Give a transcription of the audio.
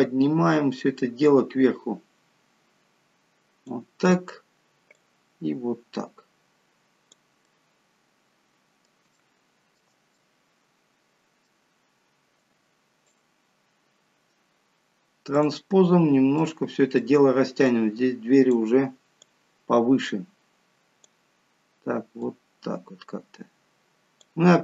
Поднимаем все это дело кверху. Вот так и вот так. Транспозом немножко все это дело растянем. Здесь двери уже повыше. Так, вот так вот как-то.